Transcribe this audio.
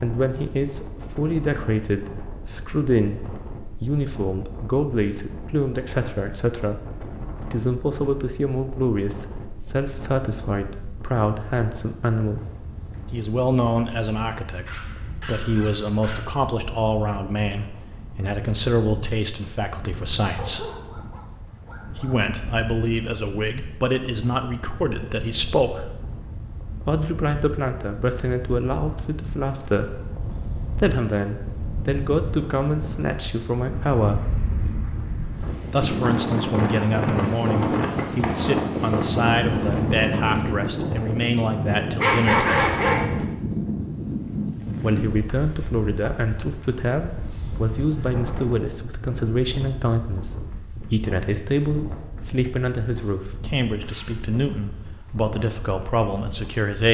And when he is fully decorated, screwed in, uniformed, gold-laced, plumed, etc., etc., it is impossible to see a more glorious, self-satisfied, proud, handsome animal. He is well known as an architect, but he was a most accomplished all-round man and had a considerable taste and faculty for science. He went, I believe, as a Whig, but it is not recorded that he spoke. Audrey Blythe the planter, bursting into a loud fit of laughter. Tell him then, tell God to come and snatch you from my power. Thus, for instance, when getting up in the morning, he would sit on the side of the bed half-dressed and remain like that till dinner time. When he returned to Florida, and truth to tell, was used by Mr. Willis with consideration and kindness, eating at his table, sleeping under his roof. Cambridge to speak to Newton about the difficult problem and secure his aid.